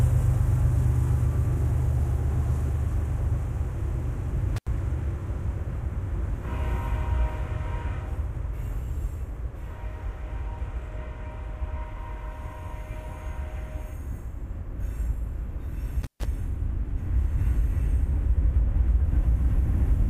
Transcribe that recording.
(no speech)